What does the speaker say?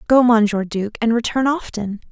Go, Monsieur Duke, and return often.